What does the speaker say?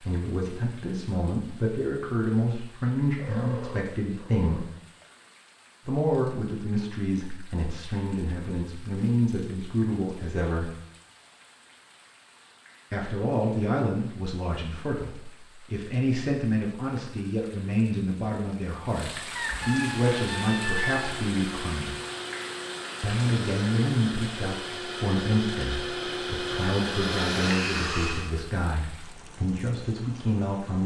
And it was at this moment that there occurred a most strange and unexpected thing. The moor, with its mysteries and its strange inhabitants, remains as inscrutable as ever. After all, the island was large and fertile. If any sentiment of honesty yet remains in the bottom of their hearts, these wretches might perhaps be reclaimed. Now and again the moon peeped out for an instant. The clouds were gathering over the face of the sky, and just as we came out from